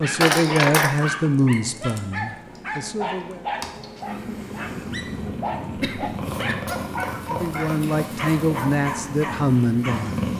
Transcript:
The silver web has the moon spun. The silver web. Everyone like tangled gnats that hum and die.